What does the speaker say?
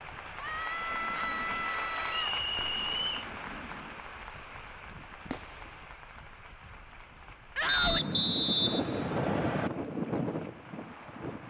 (no speech)